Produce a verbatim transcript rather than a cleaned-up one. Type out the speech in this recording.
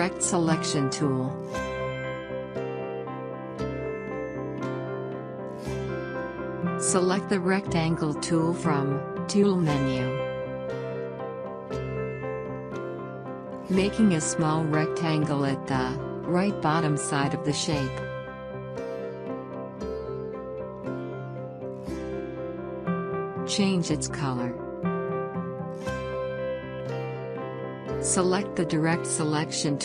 Correct selection tool. Select the rectangle tool from Tool menu. Making a small rectangle at the right bottom side of the shape. Change its color. Select the direct selection